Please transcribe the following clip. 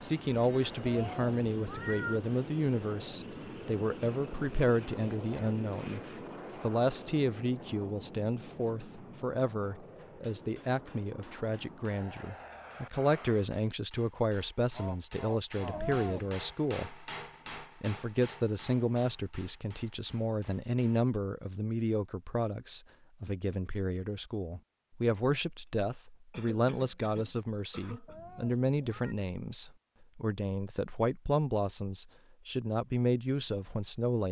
Seeking always to be in harmony with the great rhythm of the universe, they were ever prepared to enter the unknown. The last tea of Rikiu will stand forth forever as the acme of tragic grandeur. A collector is anxious to acquire specimens to illustrate a period or a school, and forgets that a single masterpiece can teach us more than any number of the mediocre products of a given period or school. We have worshipped death, the relentless goddess of mercy, under many different names, ordained that white plum blossoms should not be made use of when snow lay